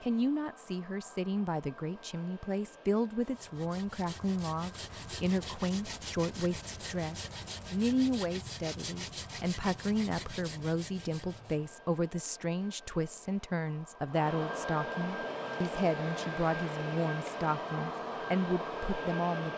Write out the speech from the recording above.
Can you not see her sitting by the great chimney place, filled with its roaring, crackling logs, in her quaint, short-waisted dress, knitting away steadily, and puckering up her rosy, dimpled face over the strange twists and turns of that old stocking? His head when she brought his warm stockings, and would put them on the